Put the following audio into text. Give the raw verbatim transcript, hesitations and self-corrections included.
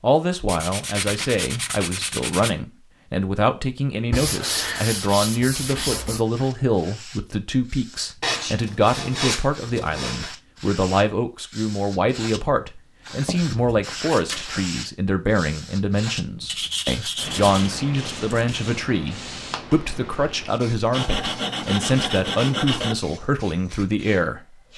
All this while, as I say, I was still running, and without taking any notice, I had drawn near to the foot of the little hill with the two peaks, and had got into a part of the island where the live oaks grew more widely apart, and seemed more like forest trees in their bearing and dimensions. John seized the branch of a tree, whipped the crutch out of his armpit, and sent that uncouth missile hurtling through the air.